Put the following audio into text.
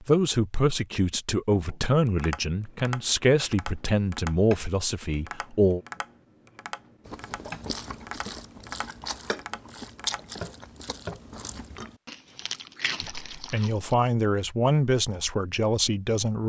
Those who persecute to overturn religion can scarcely pretend to more philosophy or And you'll find there is one business where jealousy doesn't